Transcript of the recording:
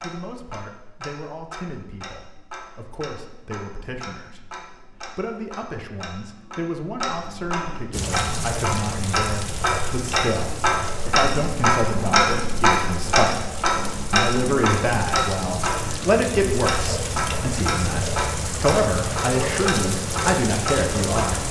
For the most part, they were all timid people. Of course, they were petitioners. But of the uppish ones, there was one officer in particular I could not endure. But still, if I don't consult a doctor, it is from spite. My liver is bad, well, let it get worse, and see from that. However, I assure you, I do not care if you are.